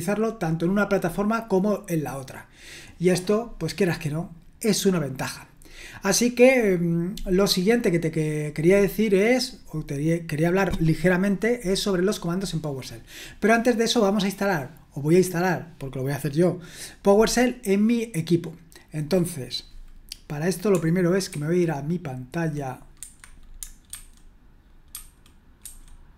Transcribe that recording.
utilizarlo tanto en una plataforma como en la otra. Y esto, pues quieras que no, es una ventaja. Así que lo siguiente que te quería decir quería hablar ligeramente, es sobre los comandos en PowerShell. Pero antes de eso voy a instalar, porque lo voy a hacer yo, PowerShell en mi equipo. Entonces, para esto lo primero es que me voy a ir a mi pantalla